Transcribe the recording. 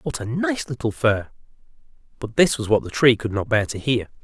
What a nice little fir! But this was what the tree could not bear to hear.